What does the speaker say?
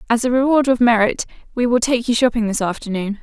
As a reward of merit, we will take you shopping this afternoon.